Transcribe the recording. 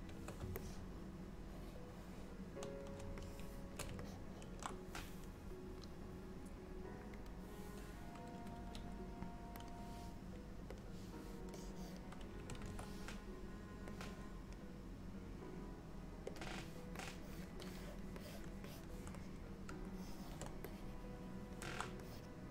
(no speech)